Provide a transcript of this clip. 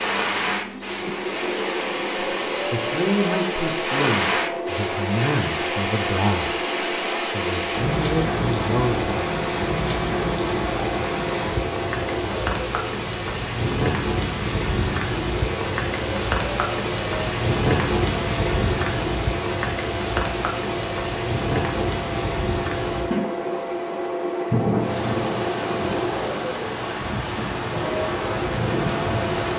The tree might persuade the command of a god, so they painted it in rose color.